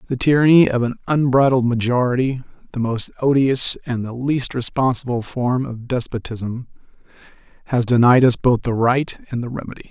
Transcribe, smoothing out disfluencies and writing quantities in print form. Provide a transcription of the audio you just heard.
The tyranny of an unbridled majority, the most odious and the least responsible form of despotism, has denied us both the right and the remedy.